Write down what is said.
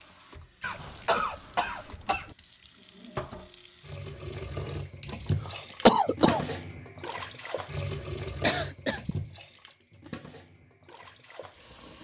(no speech)